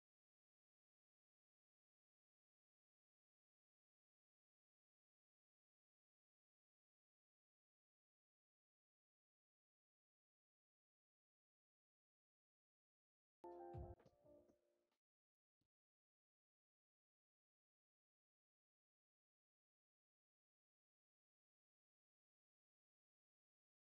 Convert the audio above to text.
(no speech)